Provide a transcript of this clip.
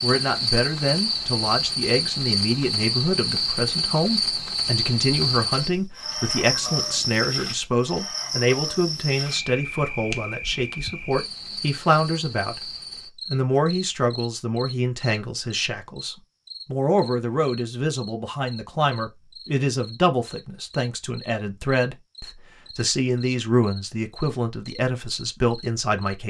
Were it not better, then, to lodge the eggs in the immediate neighborhood of the present home, and to continue her hunting with the excellent snare at her disposal, unable to obtain a steady foothold on that shaky support? He flounders about, and the more he struggles, the more he entangles his shackles. Moreover, the road is visible behind the climber. It is of double thickness, thanks to an added thread. To see in these ruins the equivalent of the edifices built inside my cave